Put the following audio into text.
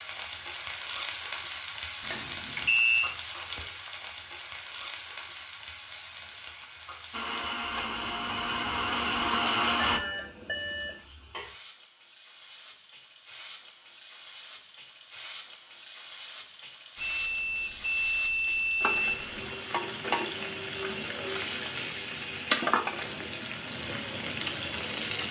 (no speech)